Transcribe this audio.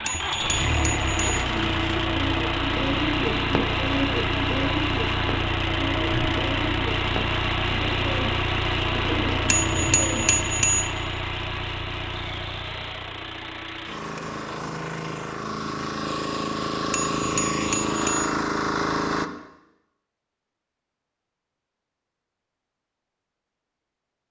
(no speech)